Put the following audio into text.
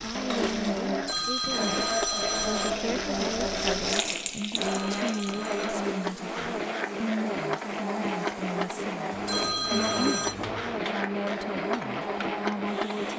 Hi everyone, we believe we'll be here to help you discover and begin to live as you want to in love, light, and in sin. And in fact, from love to love, what the world